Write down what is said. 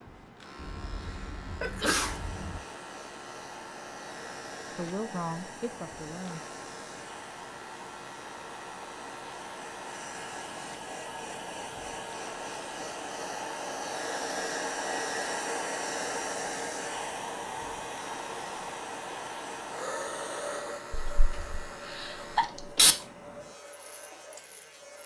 The wheel wrong. It's left the lane.